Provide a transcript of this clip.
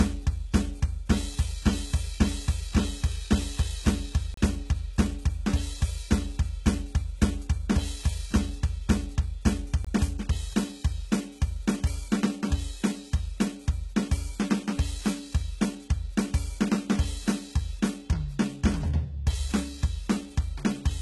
(no speech)